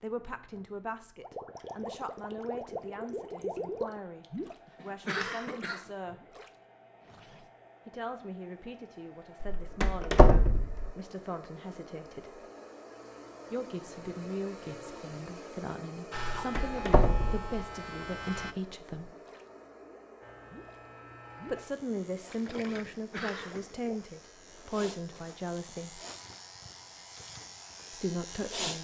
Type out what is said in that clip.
They were packed into a basket, and the shopman awaited the answer to his inquiry. "Where shall we send them to, sir?" "He tells me he repeated to you what I said this morning." Mr. Thornton hesitated. "Your gifts have been real gifts, Philander," said Aunt Emmy. "Something of you, the best of you, went into each of them." But suddenly this simple emotion of pleasure was tainted, poisoned by jealousy. "Do not touch me,"